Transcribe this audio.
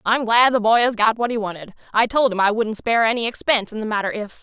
I'm glad the boy has got what he wanted. I told him I wouldn't spare any expense in the matter if